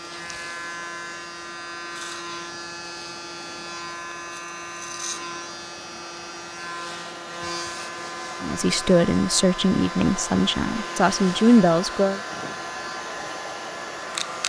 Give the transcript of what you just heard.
As he stood in the searching evening sunshine, saw some June bells grow.